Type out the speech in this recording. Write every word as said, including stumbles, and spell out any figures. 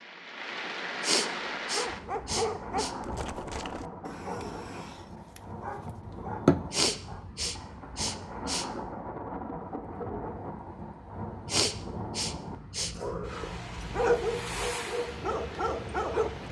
(no speech)